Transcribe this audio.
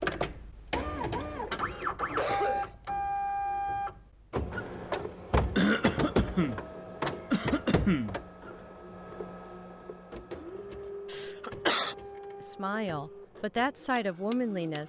Smile, but that side of womanliness